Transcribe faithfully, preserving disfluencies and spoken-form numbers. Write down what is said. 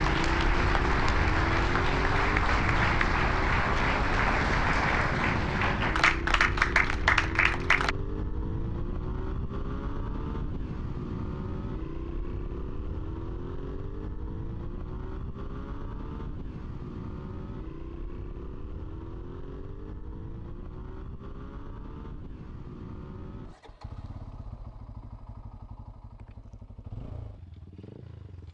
(no speech)